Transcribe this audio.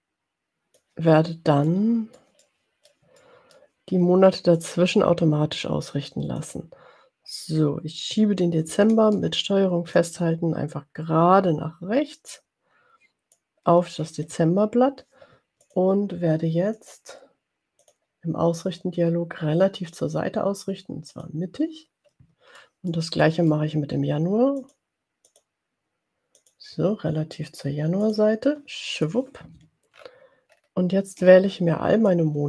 werde dann die Monate dazwischen automatisch ausrichten lassen. So, ich schiebe den Dezember mit Steuerung festhalten einfach gerade nach rechts auf das Dezemberblatt und werde jetzt im Ausrichten-Dialog relativ zur Seite ausrichten, und zwar mittig. Und das gleiche mache ich mit dem Januar. So, relativ zur Januarseite. Schwupp. Und jetzt wähle ich mir all meine Monate